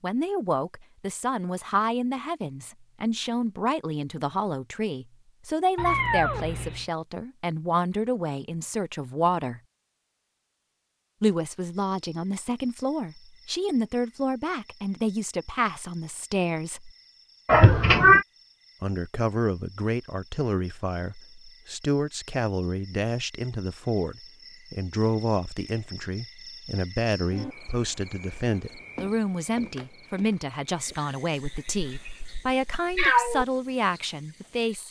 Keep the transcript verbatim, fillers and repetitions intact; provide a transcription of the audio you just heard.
When they awoke, the sun was high in the heavens and shone brightly into the hollow tree. So they left their place of shelter and wandered away in search of water. Louis was lodging on the second floor, she in the third floor back, and they used to pass on the stairs. Under cover of a great artillery fire, Stuart's cavalry dashed into the ford and drove off the infantry and a battery posted to defend it. The room was empty, for Minta had just gone away with the tea. By a kind of subtle reaction, the face